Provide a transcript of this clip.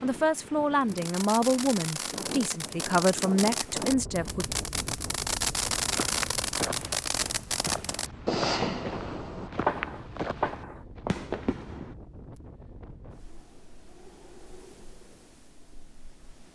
On the first floor landing, a marble woman, decently covered from neck to instep with